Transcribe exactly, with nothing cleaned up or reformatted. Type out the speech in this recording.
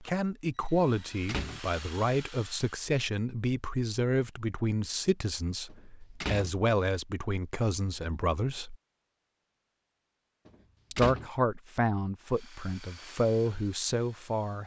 Can equality by the right of succession be preserved between citizens as well as between cousins and brothers? Dark heart found footprint of foe who so far